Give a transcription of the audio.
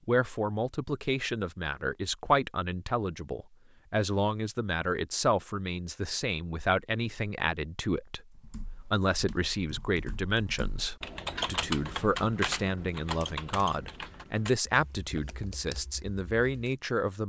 wherefore multiplication of matter is quite unintelligible, as long as the matter itself remains the same without anything added to it, unless it receives greater dimensions. Aptitude for understanding and loving God, and this aptitude consists in the very nature of the